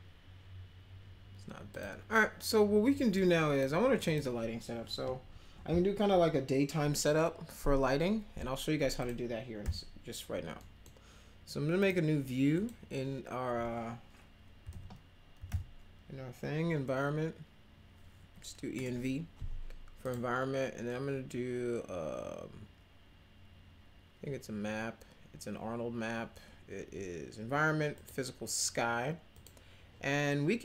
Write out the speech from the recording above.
It's not bad. All right, so what we can do now is I want to change the lighting setup. So I can do kind of like a daytime setup for lighting, and I'll show you guys how to do that here just right now. So I'm gonna make a new view in our environment. Let's do env for environment, and then I'm gonna do I think it's a map. It's an Arnold map. It is environment, physical sky, and we can